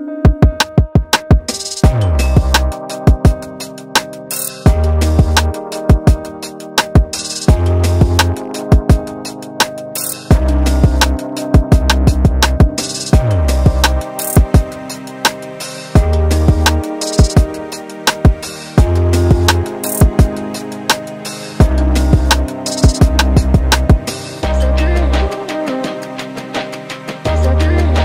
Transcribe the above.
(no speech)